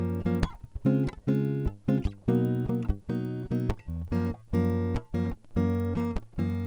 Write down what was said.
(no speech)